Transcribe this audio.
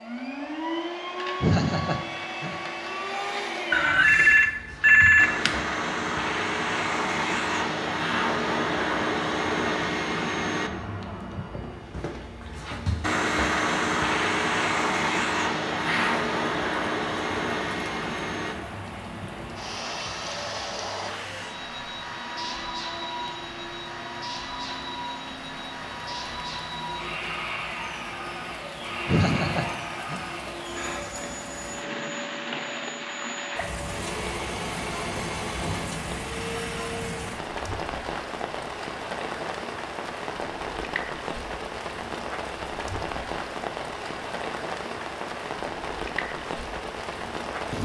(no speech)